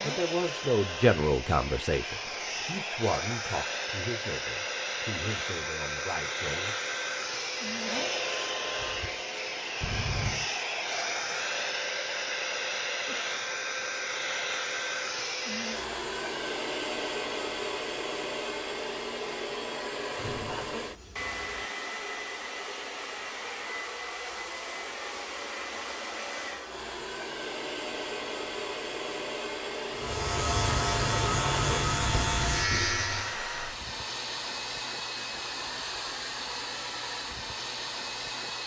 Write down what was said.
But there was no general conversation. Each one talked to his neighbor on the right day.